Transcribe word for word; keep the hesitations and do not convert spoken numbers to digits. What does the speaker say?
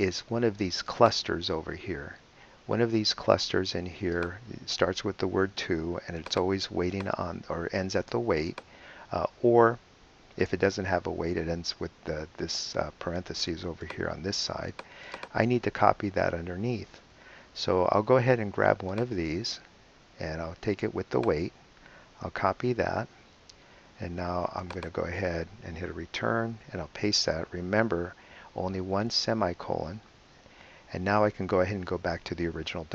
is one of these clusters over here. One of these clusters in here starts with the word to, and it's always waiting on, or ends at the wait, uh, or if it doesn't have a wait, it ends with the, this uh, parentheses over here on this side. I need to copy that underneath. So I'll go ahead and grab one of these, and I'll take it with the wait. I'll copy that, and now I'm going to go ahead and hit a return, and I'll paste that. Remember, only one semicolon, and now I can go ahead and go back to the original